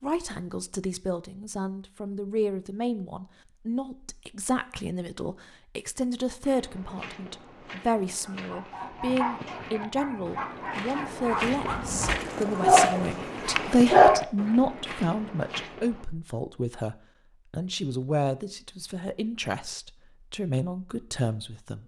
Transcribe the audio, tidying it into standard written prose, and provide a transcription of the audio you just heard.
right angles to these buildings, and from the rear of the main one, not exactly in the middle, extended a third compartment, very small, being, in general, 1/3 less than the western wing. They had not found much open fault with her, and she was aware that it was for her interest to remain on good terms with them.